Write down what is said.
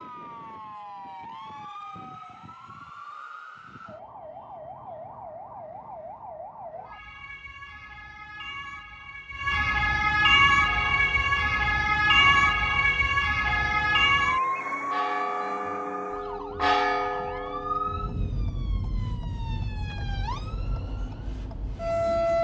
(no speech)